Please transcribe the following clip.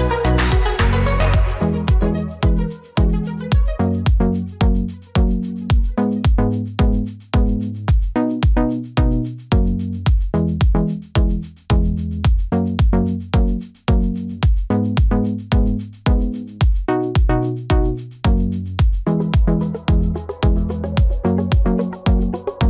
(no speech)